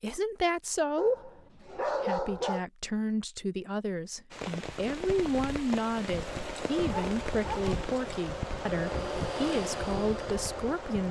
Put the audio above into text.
Isn't that so?" Happy Jack turned to the others, and everyone nodded, even Prickly Porky. "He is called the Scorpion